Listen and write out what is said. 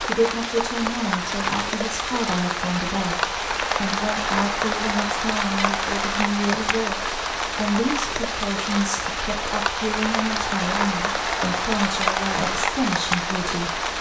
He did not return home till after his father had gone to bed, and went out early next morning before the hen really woke. And these precautions kept up during an entire night, when furniture were of astonishing beauty.